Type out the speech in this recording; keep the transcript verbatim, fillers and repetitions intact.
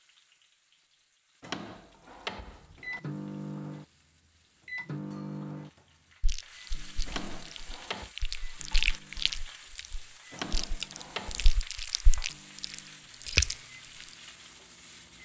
(no speech)